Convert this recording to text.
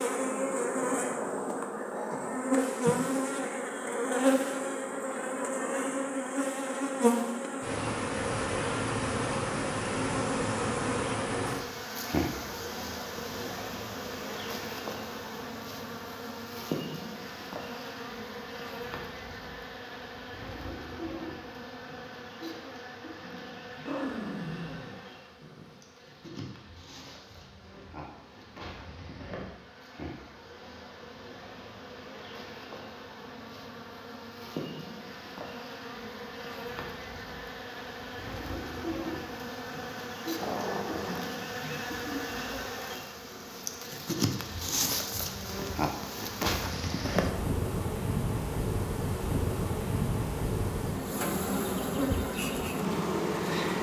(no speech)